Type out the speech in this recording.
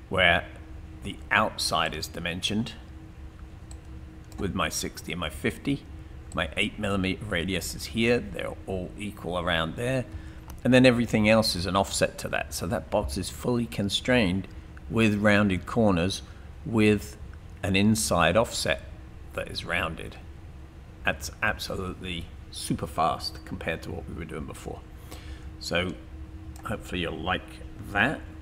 where the outside is dimensioned with my 60 and my 50. My 8mm radius is here. They're all equal around there. And then everything else is an offset to that. So that box is fully constrained with rounded corners with an inside offset that is rounded. That's absolutely super fast compared to what we were doing before. So hopefully you'll like that.